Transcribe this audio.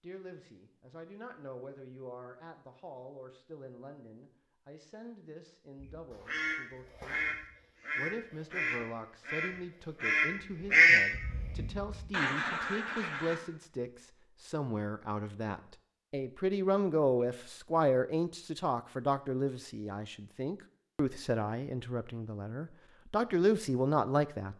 Dear Livesey, as I do not know whether you are at the Hall or still in London, I send this in double to both parties. What if Mr. Verloc suddenly took it into his head to tell Stevie to take his blessed sticks somewhere out of that? A pretty rum go if Squire ain't to talk for Dr. Livesey, I should think. Truth, said I, interrupting the letter. Dr. Livesey will not like that.